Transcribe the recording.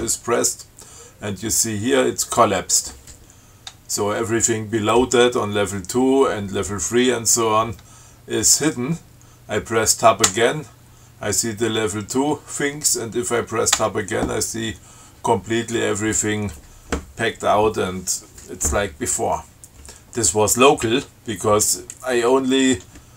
is pressed, and you see here it's collapsed. So everything below that on level 2 and level 3 and so on is hidden. I press tab again, I see the level 2 things, and if I press tab again I see completely everything packed out and it's like before. This was local because I only